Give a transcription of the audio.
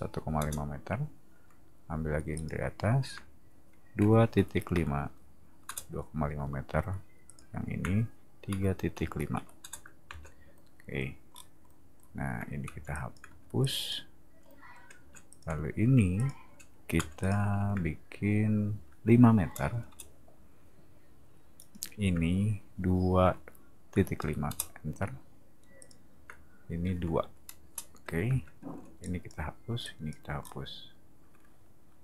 1,5 meter. Ambil lagi yang dari atas 2.5 2,5 meter, yang ini 3.5. Oke, nah ini kita hapus, lalu ini kita bikin 5 meter, ini 2.5, enter, ini 2. Oke, ini kita hapus, ini kita hapus.